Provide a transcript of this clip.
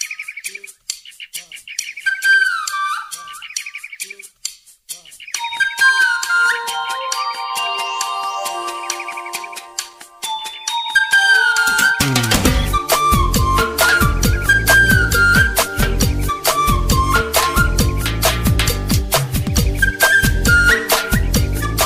(no speech)